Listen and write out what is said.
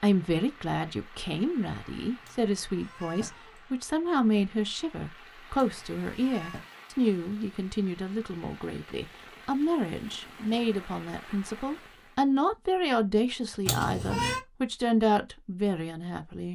"I'm very glad you came, laddie," said a sweet voice, which somehow made her shiver, close to her ear. "New," he continued a little more gravely, "a marriage made upon that principle, and not very audaciously either, which turned out very unhappily.